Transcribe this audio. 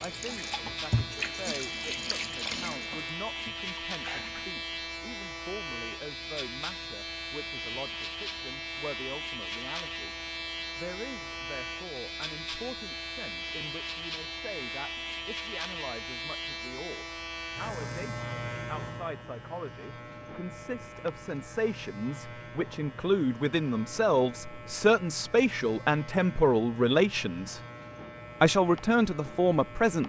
I think, that is to say, that such an account would not be content to speak, even formally, as though matter, which is a logical fiction, were the ultimate reality. There is, therefore, an important sense in which we may say that, if we analyze as much as we ought, our data, outside psychology, consist of sensations which include within themselves certain spatial and temporal relations. I shall return to the former presently.